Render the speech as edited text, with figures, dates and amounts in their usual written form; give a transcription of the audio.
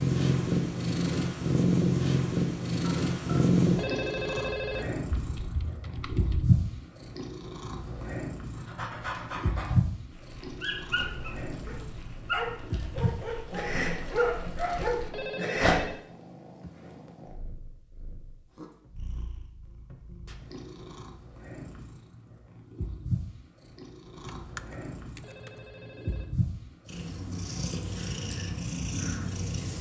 (no speech)